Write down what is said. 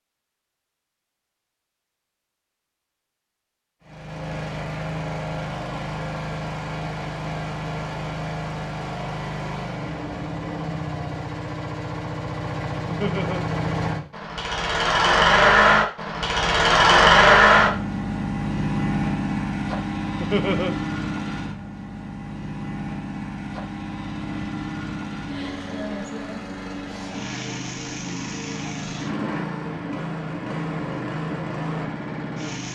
(no speech)